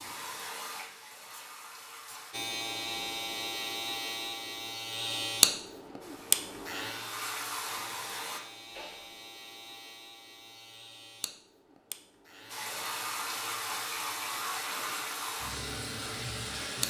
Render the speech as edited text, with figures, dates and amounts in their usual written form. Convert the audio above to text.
(no speech)